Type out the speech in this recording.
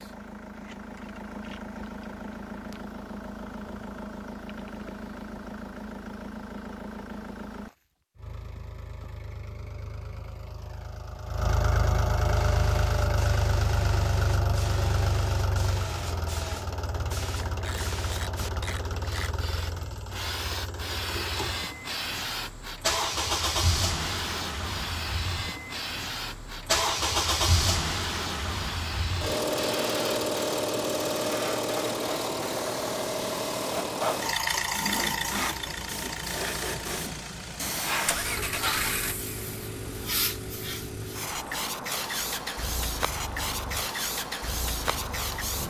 (no speech)